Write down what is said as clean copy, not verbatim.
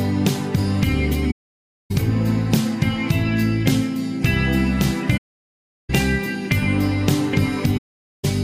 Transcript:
(no speech)